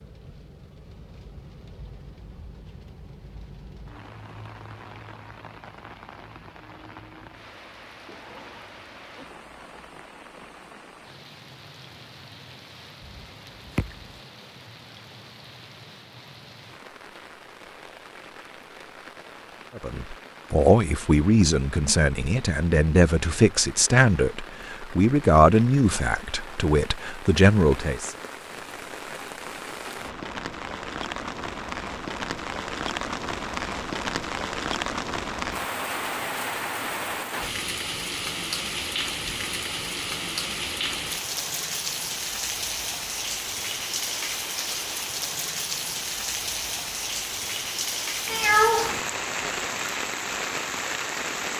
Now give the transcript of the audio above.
Or, if we reason concerning it and endeavour to fix its standard, we regard a new fact, to wit, the general taste.